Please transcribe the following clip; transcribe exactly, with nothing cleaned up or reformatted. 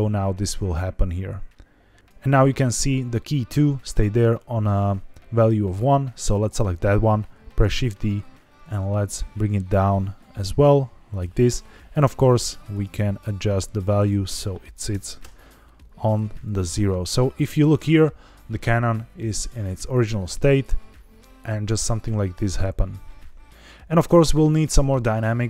So now this will happen here. And now you can see the key two stay there on a value of one. So let's select that one, press Shift D, and let's bring it down as well, like this. And of course we can adjust the value so it sits on the zero. So if you look here, the cannon is in its original state, and just something like this happened. And of course we'll need some more dynamic